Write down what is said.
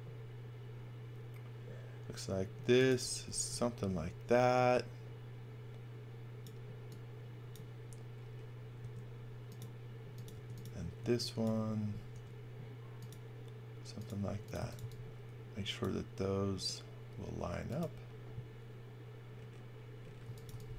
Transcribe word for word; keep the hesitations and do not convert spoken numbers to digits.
Looks like this, something like that. And this one, something like that. Make sure that those will line up.